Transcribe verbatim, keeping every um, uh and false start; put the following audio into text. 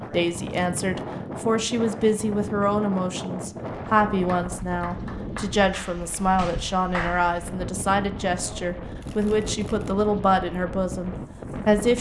Daisy answered, for she was busy with her own emotions, happy ones now, to judge from the smile that shone in her eyes and the decided gesture with which she put the little bud in her bosom, as if